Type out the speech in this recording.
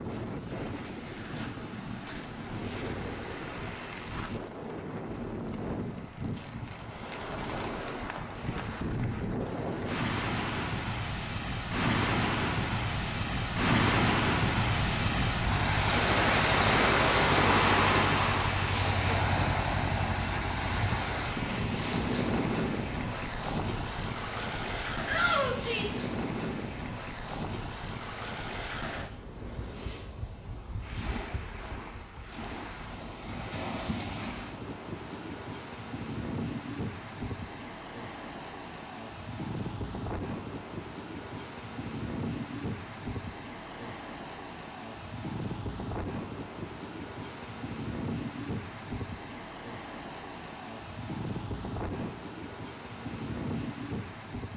(no speech)